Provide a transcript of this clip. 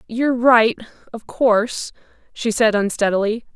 You're right, of course, she said unsteadily.